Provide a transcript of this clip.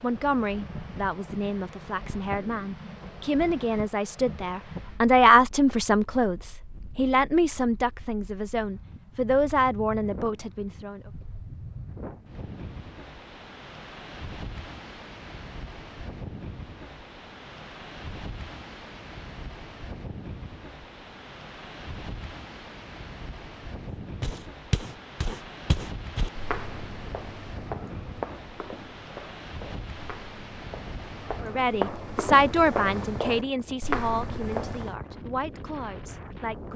Montgomery, that was the name of the flaxen-haired man, came in again as I stood there, and I asked him for some clothes. He lent me some duck things of his own, for those I had worn in the boat had been thrown over. Were ready, the side door banged, and Katy and Cecy Hall came into the yard. The white clouds, like